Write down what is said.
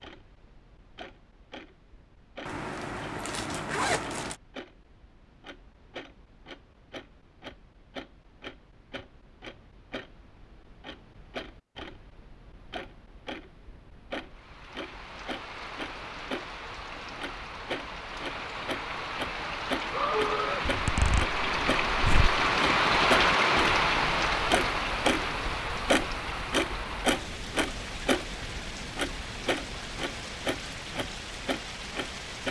(no speech)